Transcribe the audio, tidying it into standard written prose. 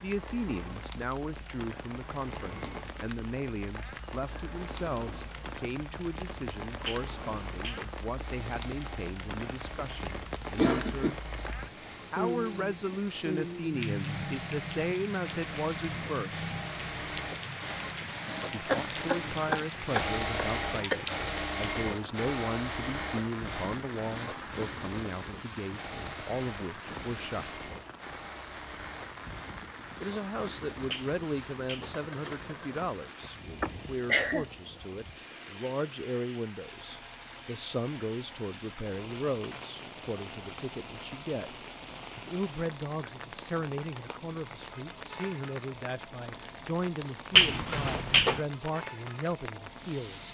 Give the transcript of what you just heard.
The Athenians now withdrew from the conference, and the Melians, left to themselves, came to a decision corresponding with what they had maintained in the discussion, and answered, "Our resolution, Athenians, is the same as it was at first." He thought to retire at pleasure without fighting, as there was no one to be seen upon the wall or coming out of the gates, all of which were shut. It is a house that would readily command $750, with clear porches to it, and large airy windows. The sum goes toward repairing the roads, according to the ticket which you get. The ill-bred dogs that were serenading at a corner of the street, seeing him as he dashed by, joined in the hue and cry, and ran barking and yelping at his heels.